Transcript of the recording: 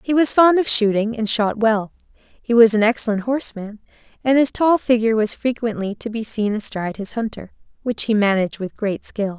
He was fond of shooting and shot well. He was an excellent horseman, and his tall figure was frequently to be seen astride his hunter, which he managed with great skill.